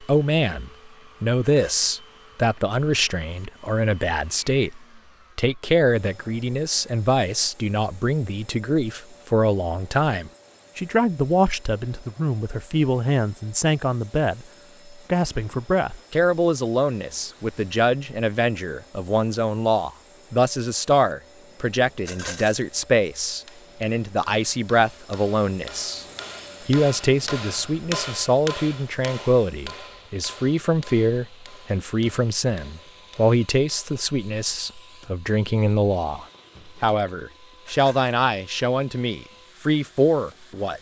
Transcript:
Oh man, know this, that the unrestrained are in a bad state. Take care that greediness and vice do not bring thee to grief for a long time. She dragged the wash-tub into the room with her feeble hands and sank on the bed, gasping for breath. Terrible is aloneness with the judge and avenger of one's own law. Thus is a star projected into desert space and into the icy breath of aloneness. He who has tasted the sweetness of solitude and tranquility is free from fear and free from sin, while he tastes the sweetness of drinking in the law. However, shall thine eye show unto me, free for what?